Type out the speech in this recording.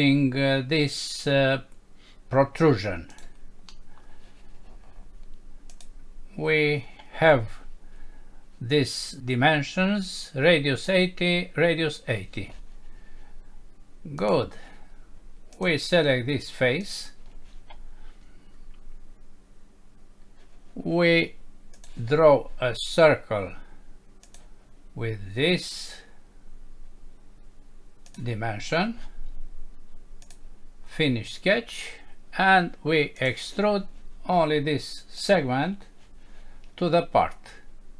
this protrusion. We have these dimensions, radius 80, radius 80. Good. We select this face. We draw a circle with this dimension. Finish sketch, and we extrude only this segment to the part.